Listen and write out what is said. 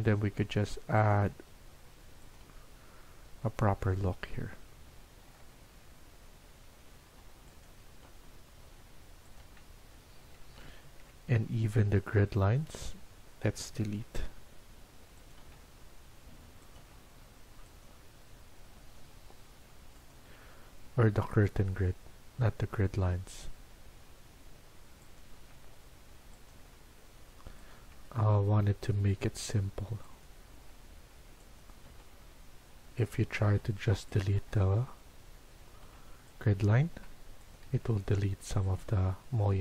Then we could just add a proper look here. And even the grid lines, let's delete. Or the curtain grid, not the grid lines. I wanted to make it simple. If you try to just delete the grid line, it will delete some of the mullions.